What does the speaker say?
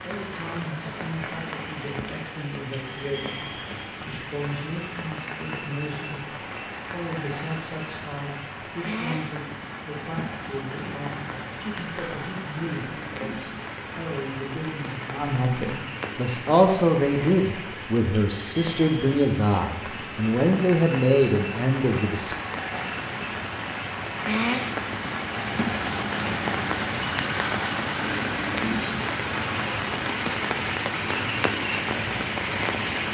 Thus also they did with her sister Dunyazad, and when they had made an end of the dispute,